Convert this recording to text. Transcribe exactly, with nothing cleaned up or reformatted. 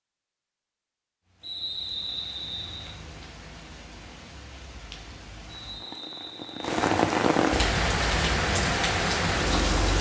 (no speech)